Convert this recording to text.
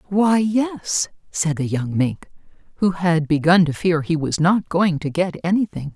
"Why, yes," said the young mink, who had begun to fear he was not going to get anything.